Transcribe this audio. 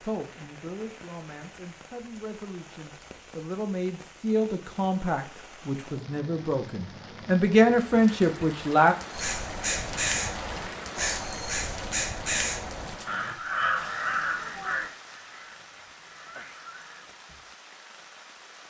hope and girlish romance and sudden resolution, the little maid sealed a compact which was never broken, and began a friendship which lacked